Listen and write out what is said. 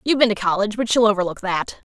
You've been to college, but she'll overlook that.